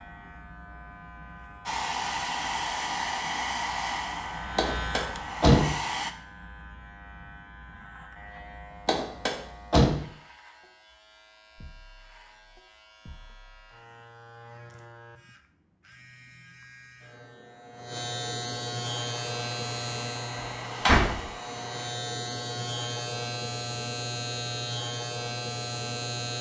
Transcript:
(no speech)